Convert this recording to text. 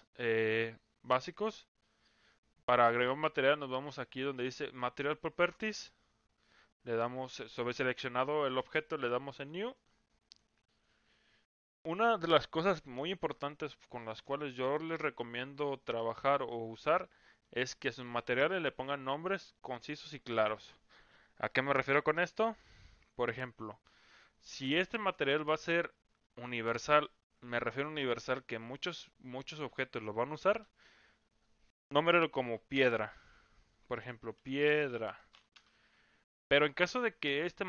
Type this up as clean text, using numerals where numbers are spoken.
básicos. Para agregar material nos vamos aquí donde dice Material Properties. Le damos, sobre seleccionado el objeto, le damos en New. Una de las cosas muy importantes con las cuales yo les recomiendo trabajar o usar es que a sus materiales le pongan nombres concisos y claros. ¿A qué me refiero con esto? Por ejemplo, si este material va a ser universal, me refiero a universal que muchos objetos lo van a usar, nómbrelo como piedra. Por ejemplo, piedra. Pero en caso de que este